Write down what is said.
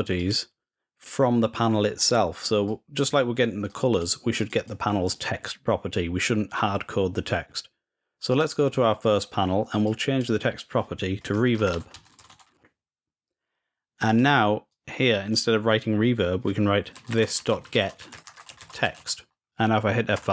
from the panel itself. So just like we're getting the colors, we should get the panel's text property. We shouldn't hard code the text. So let's go to our first panel and we'll change the text property to reverb. And now here, instead of writing reverb, we can write this.get text. And if I hit F5,